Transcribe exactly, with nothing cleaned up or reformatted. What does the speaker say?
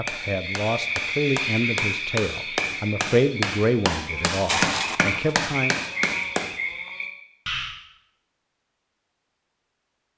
had lost the curly end of his tail. I'm afraid the gray one did it all, and kept trying